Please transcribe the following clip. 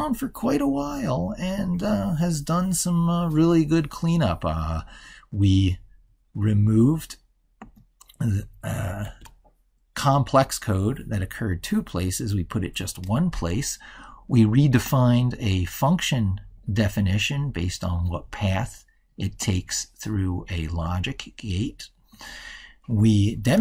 on for quite a while and has done some really good cleanup. We removed complex code that occurred 2 places. We put it just 1 place. We redefined a function definition based on what path it takes through a logic gate. We